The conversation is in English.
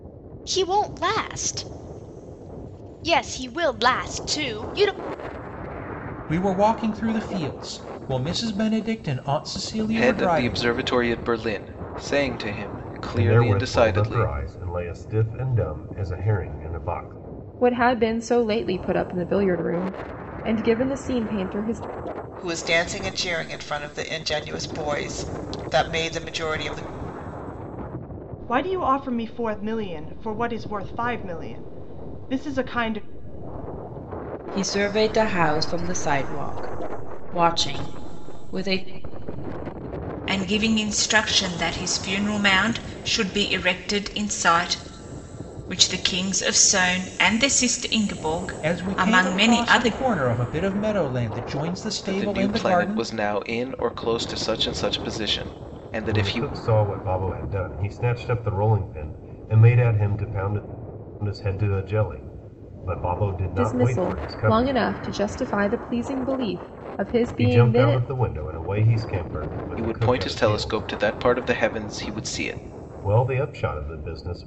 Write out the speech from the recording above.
He won't last. Yes, he will last, too. You don't... We were walking through the fields, while Mrs. Benedict and Aunt Cecilia were driving. Head of the observatory at Berlin, saying to him, clearly and decidedly, her eyes and lay as stiff and dumb as a herring in a box. What had been so lately put up in the billiard room, and given the scene painter his... who was dancing and cheering in front of the ingenuous boys that made the majority of the... Why do you offer me $4 million for what is worth $5 million? This is a kind of... He surveyed the house from the sidewalk, watching, with a... and giving instruction that his funeral mound should be erected in sight, which the kings of Sogn and their sister Ingeborg, among many other... the corner of a bit of meadowland that joins the stable and the garden... was now in or close to such and such position, and that if he... Cook saw what Babbo had done, he snatched up the rolling pin and made at him to pound his head to a jelly. But Babbo did not wait for his coming. Long enough to justify the pleasing belief of his being... He jumped out of the window and away he scampered. He would point his telescope to that part of the heavens he would see it. Well, the upshot of the business